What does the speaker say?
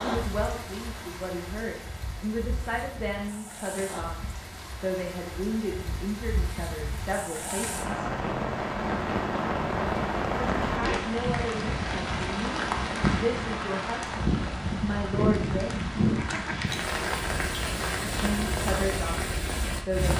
He was well pleased with what he heard, and with the sight of them, others on, though they had wounded and injured each other in several places. But he had no other wish than to me. This is your husband, my Lord Ray. And others on, though they